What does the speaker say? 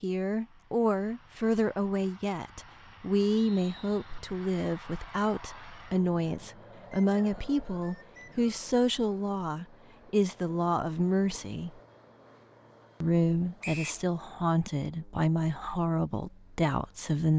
Here, or further away yet, we may hope to live without annoyance among a people whose social law is the law of mercy. A room that is still haunted by my horrible doubts of the